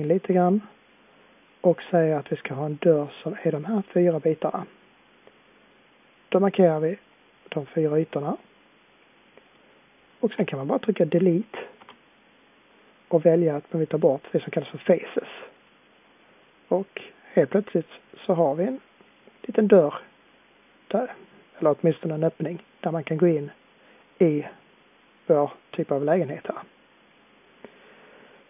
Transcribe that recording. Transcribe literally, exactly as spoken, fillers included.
lite grann och säger att vi ska ha en dörr som är de här fyra bitarna. Då markerar vi de fyra ytorna. Och sen kan man bara trycka delete och välja att man vill ta bort det som kallas för faces. Och helt plötsligt så har vi en liten dörr där, eller åtminstone en öppning där man kan gå in i vår typ av lägenhet här.